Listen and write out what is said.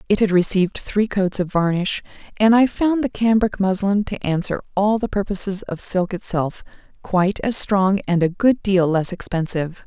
It had received 3 coats of varnish, and I found the cambric muslin to answer all the purposes of silk itself, quite as strong and a good deal less expensive.